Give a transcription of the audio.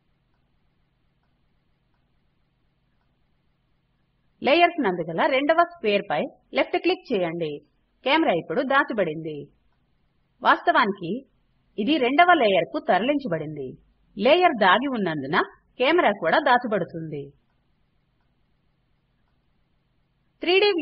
Layers నందుగల రెండవ square pi left click చేయండి. Camera ఇప్పుడు దాచబడింది. వాస్తవానికి ఇది రెండవ లేయర్ కు తరలించబడింది. లేయర్ దాగి ఉన్నందున కెమెరా కూడా దాచబడుతుంది. 3D